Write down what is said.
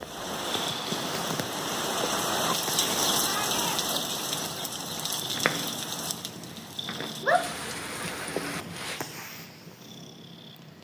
(no speech)